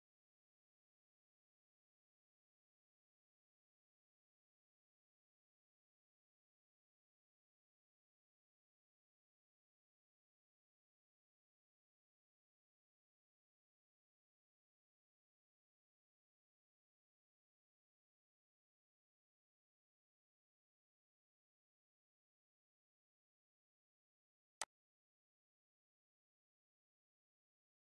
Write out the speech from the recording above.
(no speech)